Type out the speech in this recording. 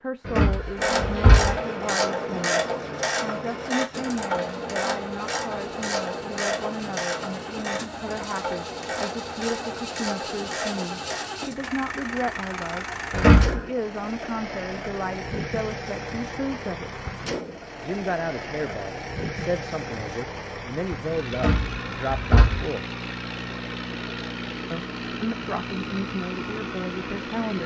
Her soul is made after the body of man, and just in the same manner that I am not sorry to know we love one another and that we make each other happy, as this beautiful Kashima proves to me. She does not regret our love, she is, on the contrary, delighted to show us that she approves of it. Jim got out his hairball and said something of it, and then he held it up and dropped by the floor. And the Frothingtons know that we are bored with their calendar.